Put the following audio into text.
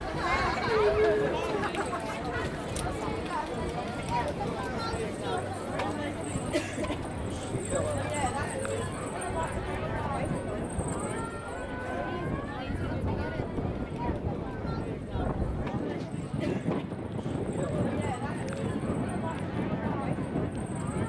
(no speech)